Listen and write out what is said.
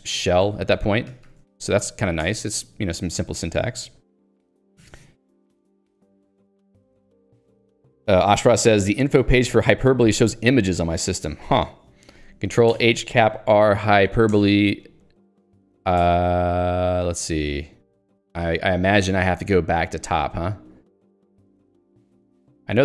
shell at that point. So that's kind of nice. It's, you know, some simple syntax. Ashra says, the info page for Hyperbole shows images on my system. Huh. Control H cap R Hyperbole. Let's see. I imagine I have to go back to top, huh?